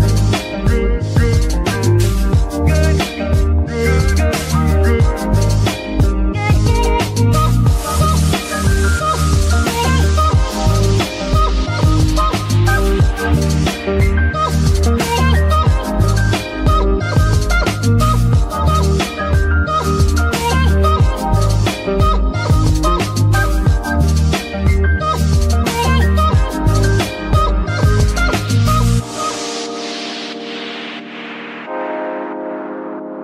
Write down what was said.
(no speech)